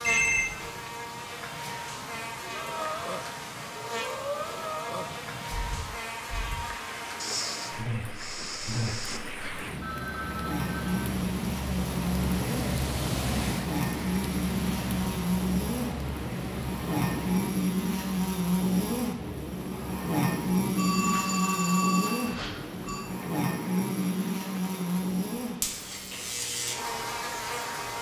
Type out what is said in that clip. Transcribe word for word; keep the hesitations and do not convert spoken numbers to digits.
(no speech)